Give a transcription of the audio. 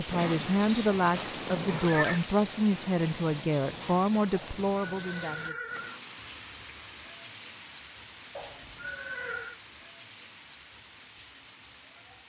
tied his hand to the latch of the door and thrusting his head into a garret far more deplorable than that he had.